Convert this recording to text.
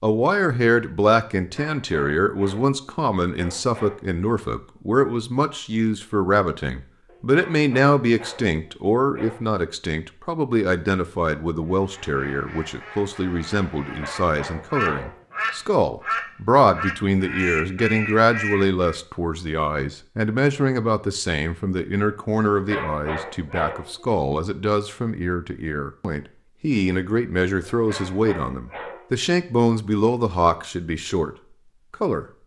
A wire-haired black and tan terrier was once common in Suffolk and Norfolk, where it was much used for rabbiting, but it may now be extinct, or, if not extinct, probably identified with the Welsh Terrier, which it closely resembled in size and coloring. Skull: broad between the ears, getting gradually less towards the eyes, and measuring about the same from the inner corner of the eyes to back of skull as it does from ear to ear. He, in a great measure, throws his weight on them. The shank bones below the hock should be short. Color: